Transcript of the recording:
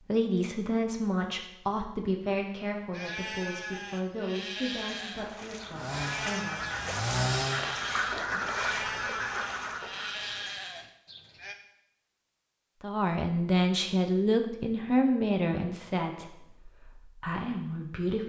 Ladies who dance much ought to be very careful not to pose before those who dance but look well or not. And then she had looked in her mirror and said, "I am more beautiful